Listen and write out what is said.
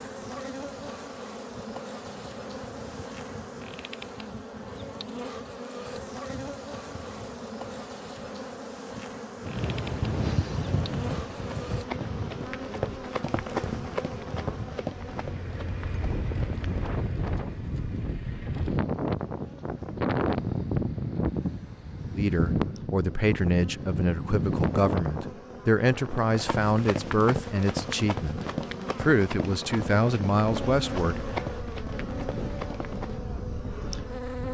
leader, or the patronage of an equivocal government. Their enterprise found its birth and its achievement. Truth, it was 2,000 miles westward.